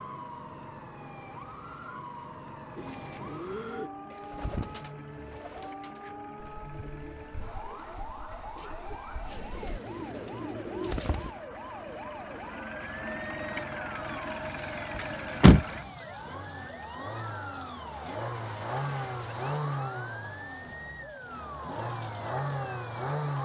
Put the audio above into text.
(no speech)